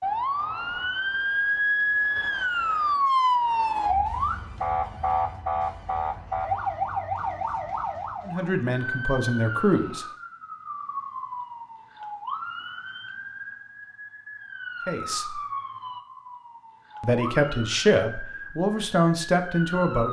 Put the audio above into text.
100 men composing their crews. Case that he kept his ship, Wolverstone stepped into a boat